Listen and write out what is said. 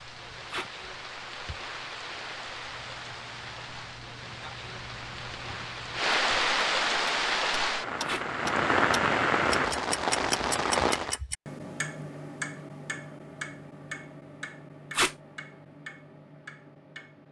(no speech)